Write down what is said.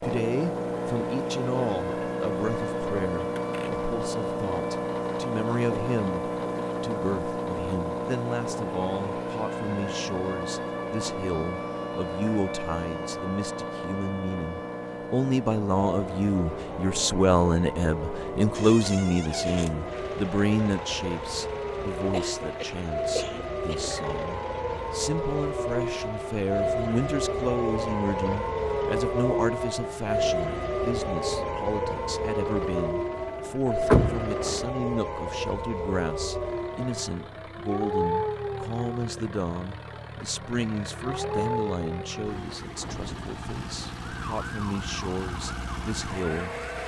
Today, from each and all, a breath of prayer, a pulse of thought, to memory of him, to birth of him. Then last of all, caught from these shores, this hill, of you, O tides, the mystic human meaning. Only by law of you, your swell and ebb, enclosing me the singing, the brain that shapes, the voice that chants this song. Simple and fresh and fair, from winter's close emerging, as if no artifice of fashion, business, politics had ever been, forth from its sunny nook of sheltered grass, innocent, golden, calm as the dawn, the spring's first dandelion shows its trustful face. Caught from these shores, this hill,